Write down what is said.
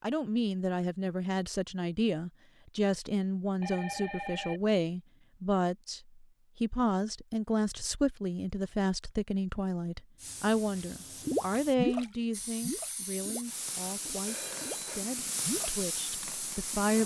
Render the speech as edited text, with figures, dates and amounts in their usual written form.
I don't mean that I have never had such an idea, just in one's own superficial way, but... He paused and glanced swiftly into the fast-thickening twilight. I wonder, are they, do you think, really all quite dead? He twitched. The fire